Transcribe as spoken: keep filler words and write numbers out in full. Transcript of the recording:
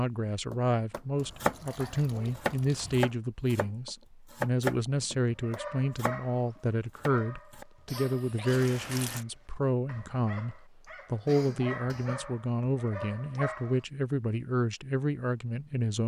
Snodgrass arrived most opportunely in this stage of the pleadings, and as it was necessary to explain to them all that had occurred, together with the various reasons pro and con, the whole of the arguments were gone over again, after which everybody urged every argument in his own